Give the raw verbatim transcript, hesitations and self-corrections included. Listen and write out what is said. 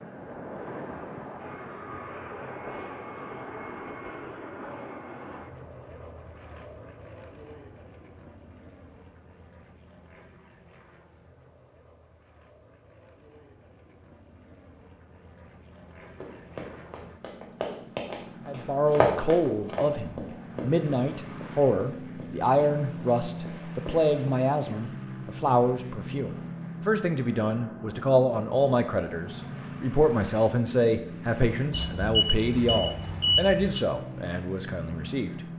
Borrowed cold of him. Midnight, horror, the iron, rust, the plague, miasma, the flowers, perfume. The first thing to be done was to call on all my creditors, report myself, and say, "Have patience, and I will pay thee all." And I did so, and was kindly received.